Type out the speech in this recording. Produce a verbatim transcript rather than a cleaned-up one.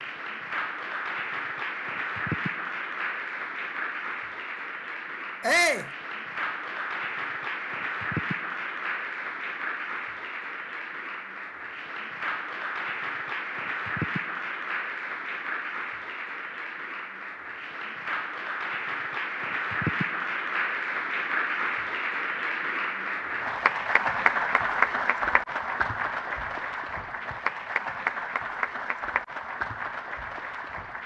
Hey!